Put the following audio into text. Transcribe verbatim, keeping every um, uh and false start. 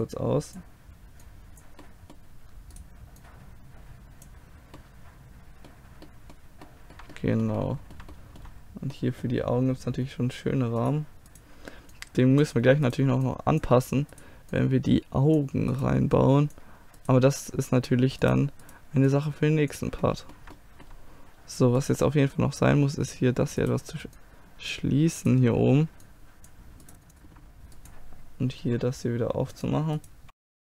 kurz aus. Genau. Und hier für die Augen gibt es natürlich schon schöne Rahmen. Den müssen wir gleich natürlich noch, noch anpassen, wenn wir die Augen reinbauen. Aber das ist natürlich dann eine Sache für den nächsten Part. So, was jetzt auf jeden Fall noch sein muss, ist hier das hier etwas zu sch schließen hier oben. Und hier das hier wieder aufzumachen.